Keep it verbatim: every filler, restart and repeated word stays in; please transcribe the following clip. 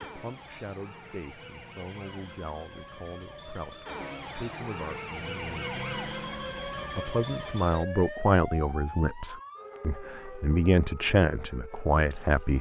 Pump-shadowed space in stone oval jowl recalled Crouch, facing the dark. A pleasant smile broke quietly over his lips, and began to chant in a quiet, happy